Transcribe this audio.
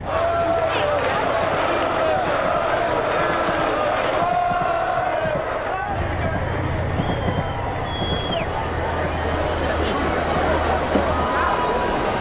(no speech)